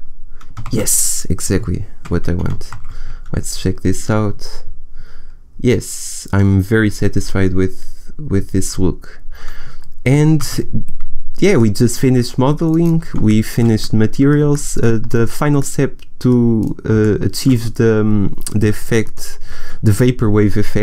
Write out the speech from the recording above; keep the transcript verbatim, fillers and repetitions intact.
Yes, exactly what I want. Let's check this out. Yes, I'm very satisfied with with this look. And yeah, we just finished modeling, we finished materials. Uh, the final step to uh, achieve the, um, the effect, the vaporwave effect,